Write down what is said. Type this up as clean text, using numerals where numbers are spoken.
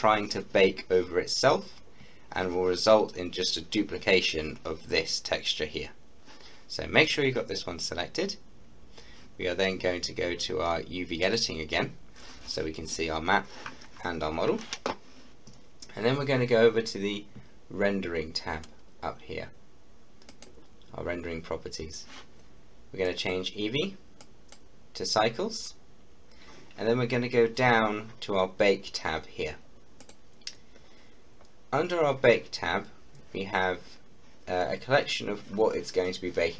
trying to bake over itself and will result in just a duplication of this texture here. So make sure you've got this one selected. We are then going to go to our UV editing again so we can see our map and our model, and then we're going to go over to the rendering tab up here, our rendering properties. We're going to change Eevee to cycles, and then we're going to go down to our bake tab here. Under our bake tab we have a collection of what it's going to be baking